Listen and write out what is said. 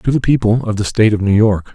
To the people of the state of New York,